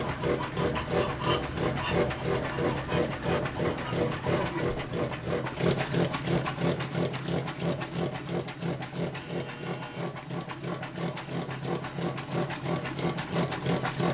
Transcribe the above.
(no speech)